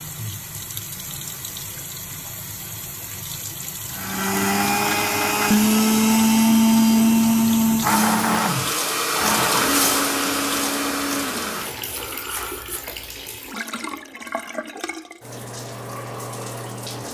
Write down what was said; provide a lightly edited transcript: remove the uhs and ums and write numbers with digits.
(no speech)